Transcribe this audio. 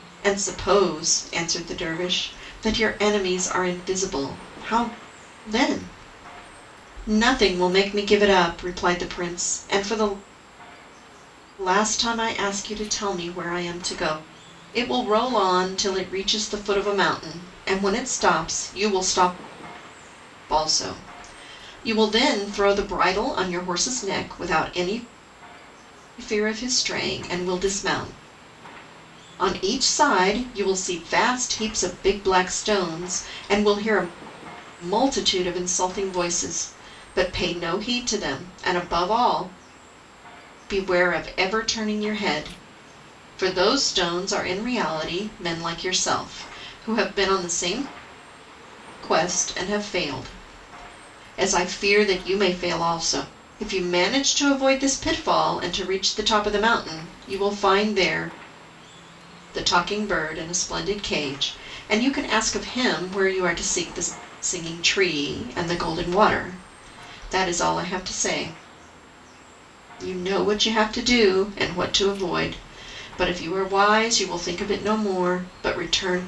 "And suppose," answered the dervish, "that your enemies are invisible, how then?" "Nothing will make me give it up," replied the prince, "and for the last time I ask you to tell me where I am to go. It will roll on till it reaches the foot of a mountain, and when it stops you will stop also. You will then throw the bridle on your horse's neck without any fear of his straying, and will dismount. On each side you will see vast heaps of big black stones, and will hear a multitude of insulting voices, but pay no heed to them, and above all, beware of ever turning your head, for those stones are in reality men like yourself, who have been on the same quest and have failed, as I fear that you may fail also. If you manage to avoid this pitfall and to reach the top of the mountain, you will find there the talking bird in a splendid cage, and you can ask of him where you are to seek the singing tree and the golden water. That is all I have to say. You know what you have to do and what to avoid, but if you are wise you will think of it no more, but return